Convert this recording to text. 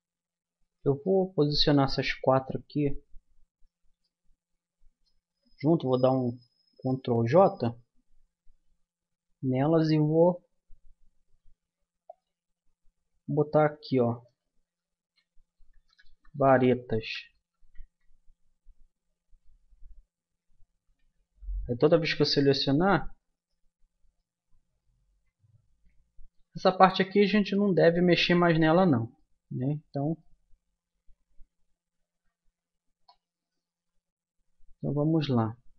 Eu vou posicionar essas 4 aqui junto, vou dar um Ctrl J nelas e vou botar aqui, ó, varetas. Aí toda vez que eu selecionar, essa parte aqui a gente não deve mexer mais nela não, né? Então vamos lá.